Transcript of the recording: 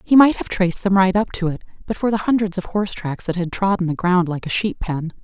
He might have traced them right up to it, but for the hundreds of horse tracks that had trodden the ground like a sheep pen.